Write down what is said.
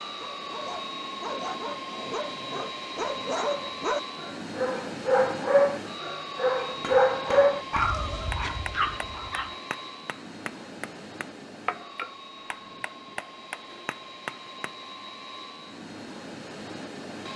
(no speech)